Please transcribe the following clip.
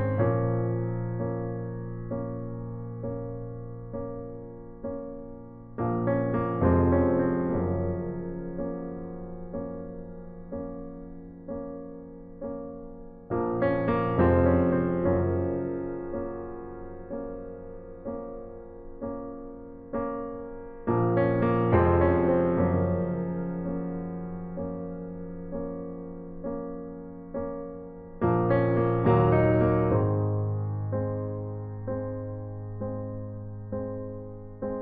(no speech)